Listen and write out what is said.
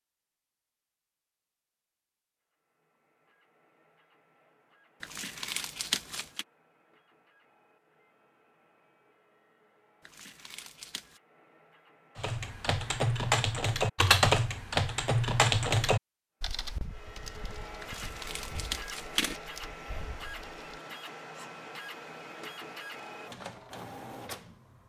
(no speech)